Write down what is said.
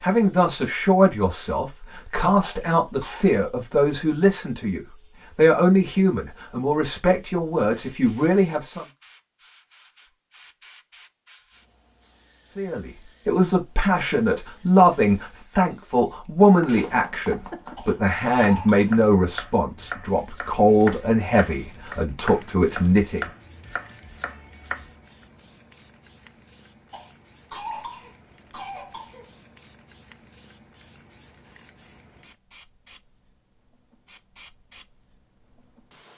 Having thus assured yourself, cast out the fear of those who listen to you. They are only human and will respect your words if you really have some. Clearly, it was a passionate, loving, thankful, womanly action, but the hand made no response, dropped cold and heavy, and took to its knitting.